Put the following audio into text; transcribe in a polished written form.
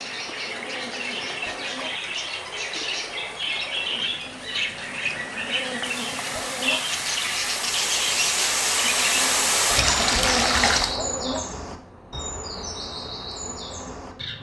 (no speech)